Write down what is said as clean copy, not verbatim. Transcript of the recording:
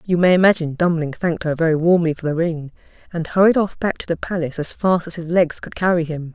You may imagine Dummling thanked her very warmly for the ring, and hurried off back to the palace as fast as his legs could carry him.